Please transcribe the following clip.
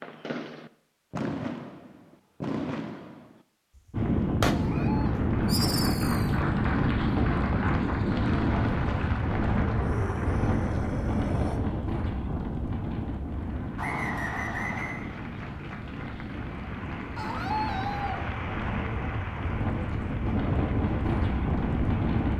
(no speech)